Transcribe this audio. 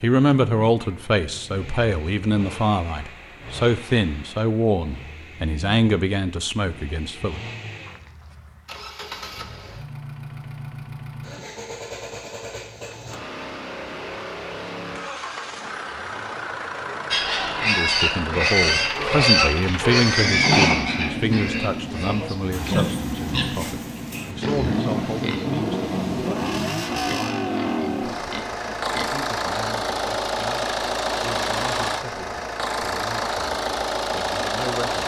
He remembered her altered face, so pale even in the firelight, so thin, so worn, and his anger began to smoke against Philip. Candles took into the hall. Presently, in feeling for his keys, his fingers touched an unfamiliar substance in his pocket. He saw himself holding the keys to one. No record